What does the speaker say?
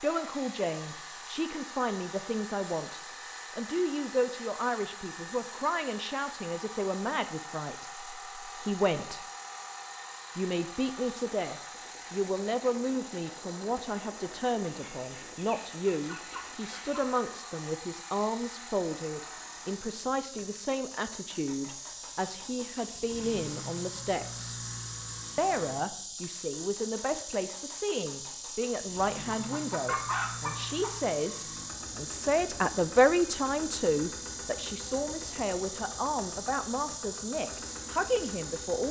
Go and call Jane. She can find me the things I want. And do you go to your Irish people, who are crying and shouting as if they were mad with fright." He went. "You may beat me to death. You will never move me from what I have determined upon, not you." He stood amongst them with his arms folded, in precisely the same attitude as he had been in on the steps. Sarah, you see, was in the best place for seeing, being at the right-hand window, and she said at the very time too, that she saw Miss Hale with her arm about Master's neck, hugging him before all